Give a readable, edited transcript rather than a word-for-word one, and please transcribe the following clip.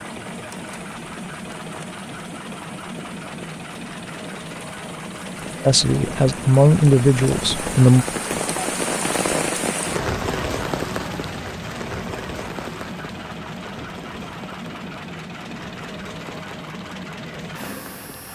As among individuals in the